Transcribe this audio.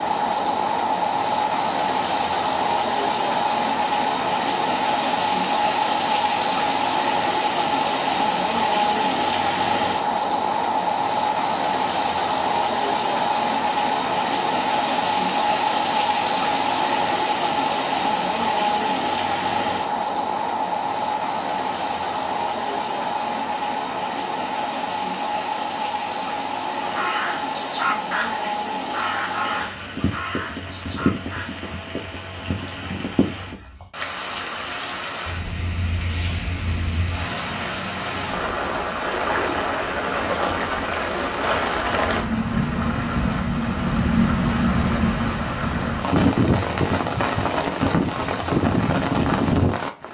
(no speech)